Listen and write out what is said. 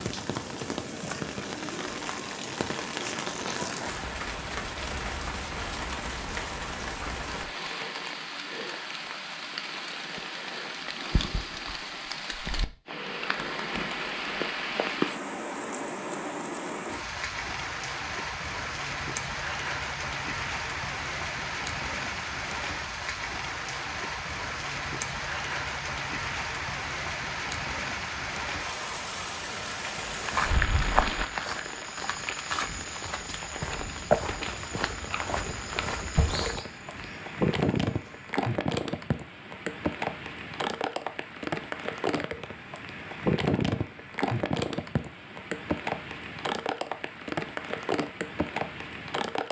(no speech)